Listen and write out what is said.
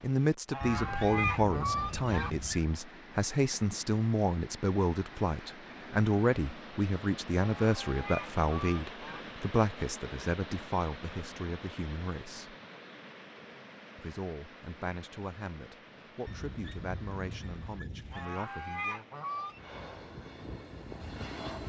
In the midst of these appalling horrors, time, it seems, has hastened still more on its bewildered flight, and already we have reached the anniversary of that foul deed, the blackest that has ever defiled the history of the human race. Is all, and banished to a hamlet, what tribute of admiration and homage can we offer him?